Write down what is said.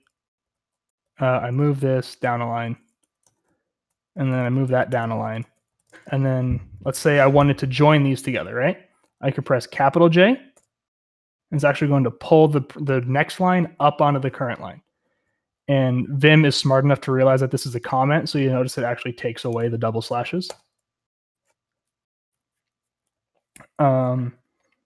I move this down a line, and then I move that down a line. And then let's say I wanted to join these together, right? I could press capital J, and it's actually going to pull the next line up onto the current line. And Vim is smart enough to realize that this is a comment, so you notice it actually takes away the double slashes.